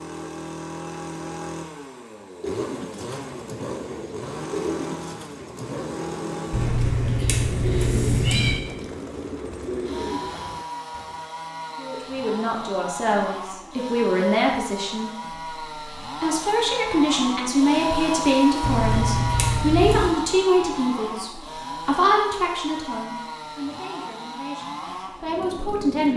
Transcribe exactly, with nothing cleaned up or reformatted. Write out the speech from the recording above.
We would not do ourselves if we were in their position. As flourishing a condition as we may appear to be into foreigners, we labour under two weighty evils, a violent faction at home, and the danger of invasion by a most potent enemy.